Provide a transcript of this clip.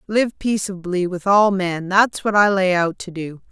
Live peaceably with all men. That's what I lay out to do.